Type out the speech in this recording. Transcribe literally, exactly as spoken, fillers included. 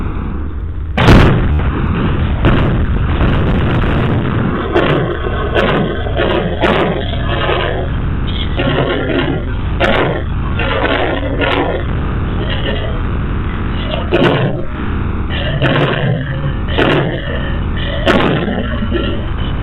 (no speech)